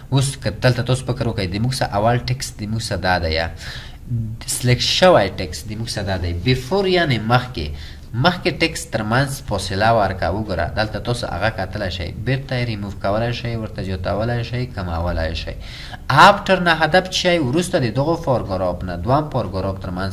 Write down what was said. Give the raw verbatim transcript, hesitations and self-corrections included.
اوس دلته تاسو فکر وکړئ د موږ څه اول ټکس د موږ څه دا دی یا سلیکټ شوی ټکس د موږ څه دا دی بیفور یعنې مخکې مخکې ټکس ترمنځ فاصله ورکړه وګوره دلته تاسو هغه کتلی شئ بیرته یې ریموف کولی شئ ورته زیاتولی شئ کمولی شئ افټر نه هدف چی وروسته د دغو پاراګراف نه دویم پاراګراف ترمنځ